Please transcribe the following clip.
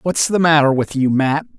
What's the matter with you, Matt?